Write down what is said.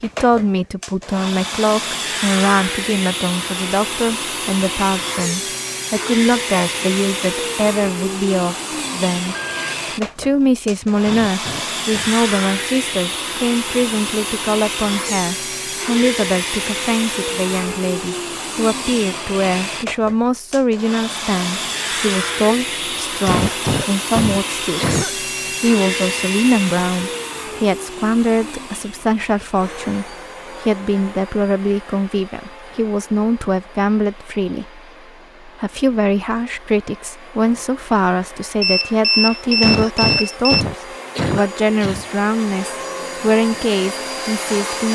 He told me to put on my cloak and run to Gimleton for the doctor and the parson. I could not guess the use that ever would be of them. The two Mrs. Molyneux, whose nobleman sisters, came presently to call upon her, and Isabel took a fancy to the young lady, who appeared to her to show a most original stand. She was tall, strong, and somewhat stiff. He was also lean and brown. He had squandered a substantial fortune. He had been deplorably convivial. He was known to have gambled freely. A few very harsh critics went so far as to say that he had not even brought up his daughters, but generous roundness were encased in silk